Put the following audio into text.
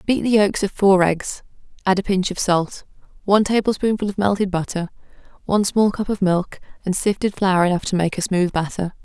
Beat the yolks of 4 eggs, add a pinch of salt, 1 tablespoonful of melted butter, 1 small cup of milk and sifted flour enough to make a smooth batter.